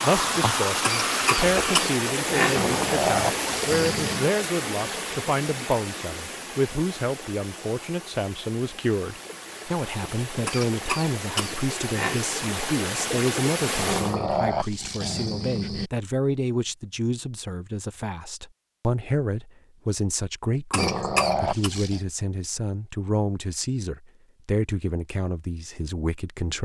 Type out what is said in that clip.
Thus discoursing, the pair proceeded until they reached a town, where it was their good luck to find a bone setter, with whose help the unfortunate Samson was cured. Now it happened that during the time of the high priesthood of this Matthias, there was another person made high priest for a single day, that very day which the Jews observed as a fast. One Herod was in such great grief that he was ready to send his son to Rome to Caesar, there to give an account of these his wicked contrivances.